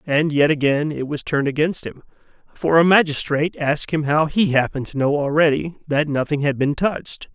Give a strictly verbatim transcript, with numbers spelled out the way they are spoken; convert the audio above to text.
and yet again it was turned against him. For a magistrate asked him how he happened to know already that nothing had been touched.